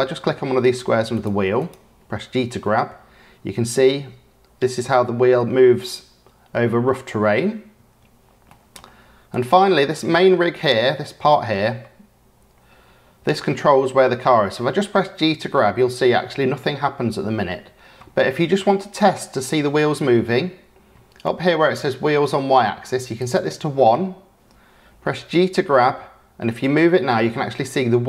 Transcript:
I just click on one of these squares under the wheel, press G to grab. You can see this is how the wheel moves over rough terrain. And finally, this main rig here, this part here, this controls where the car is. So if I just press G to grab, you'll see actually nothing happens at the minute. But if you just want to test to see the wheels moving, up here where it says wheels on Y-axis, you can set this to 1, press G to grab, and if you move it now, you can actually see the